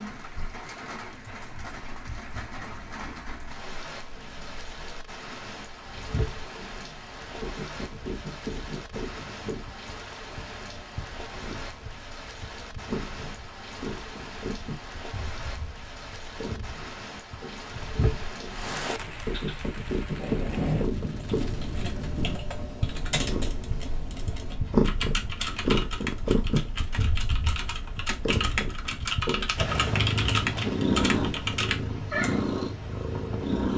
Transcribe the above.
(no speech)